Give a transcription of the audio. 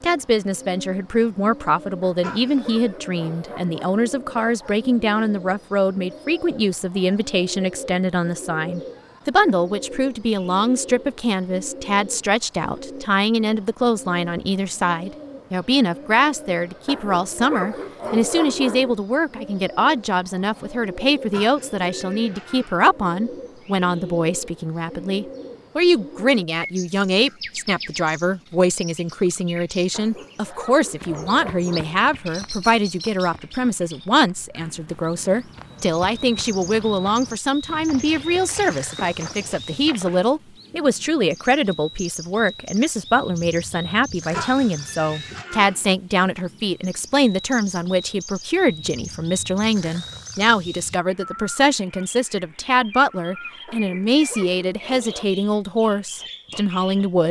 Dad's business venture had proved more profitable than even he had dreamed, and the owners of cars breaking down on the rough road made frequent use of the invitation extended on the sign. The bundle, which proved to be a long strip of canvas, Tad stretched out, tying an end of the clothesline on either side. There'll be enough grass there to keep her all summer, and as soon as she is able to work, I can get odd jobs enough with her to pay for the oats that I shall need to keep her up on, went on the boy, speaking rapidly. "What are you grinning at, you young ape?" snapped the driver, voicing his increasing irritation. "Of course, if you want her, you may have her, provided you get her off the premises at once," answered the grocer. "Still, I think she will wiggle along for some time and be of real service if I can fix up the heaves a little." It was truly a creditable piece of work, and Mrs. Butler made her son happy by telling him so. Tad sank down at her feet and explained the terms on which he had procured Ginny from Mr. Langdon. Now he discovered that the procession consisted of Tad Butler and an emaciated, hesitating old horse, and hauling the wood.